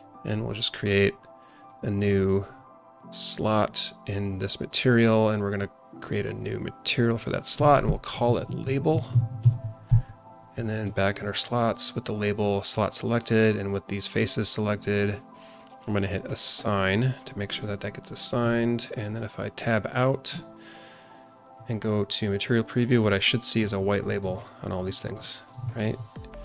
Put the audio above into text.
And we'll just create a new slot in this material, and we're going to create a new material for that slot, and we'll call it label. And then back in our slots with the label slot selected and with these faces selected, I'm going to hit assign to make sure that that gets assigned. And then if I tab out and go to material preview, what I should see is a white label on all these things, right?